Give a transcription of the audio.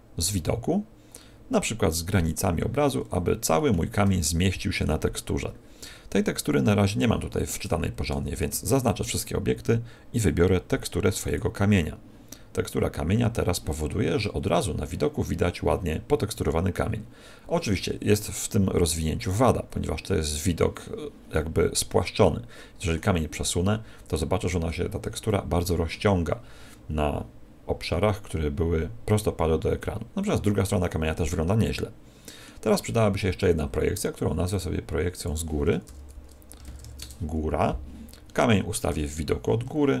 z widoku, na przykład z granicami obrazu, aby cały mój kamień zmieścił się na teksturze. Tej tekstury na razie nie mam tutaj wczytanej porządnie, więc zaznaczę wszystkie obiekty i wybiorę teksturę swojego kamienia. Tekstura kamienia teraz powoduje, że od razu na widoku widać ładnie poteksturowany kamień. Oczywiście jest w tym rozwinięciu wada, ponieważ to jest widok jakby spłaszczony. Jeżeli kamień przesunę, to zobaczę, że ta tekstura bardzo rozciąga na obszarach, które były prostopadłe do ekranu. Na przykład druga strona kamienia też wygląda nieźle. Teraz przydałaby się jeszcze jedna projekcja, którą nazwę sobie projekcją z góry. Góra. Kamień ustawię w widoku od góry